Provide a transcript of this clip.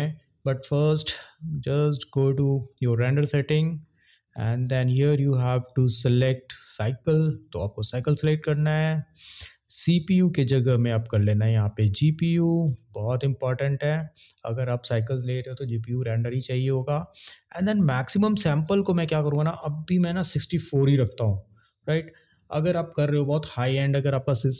but first just go to your render setting and then here you have to select cycle. तो आपको cycle select करना है, CPU के जगह में आप कर लेना है यहाँ पे GPU, बहुत इंपॉर्टेंट है, अगर आप साइकिल ले रहे हो तो GPU रेंडर ही चाहिए होगा। एंड देन मैक्सिमम सैंपल को मैं क्या करूँगा ना, अब भी मैं ना 64 ही रखता हूँ, राइट। अगर आप कर रहे हो बहुत हाई एंड, अगर आपका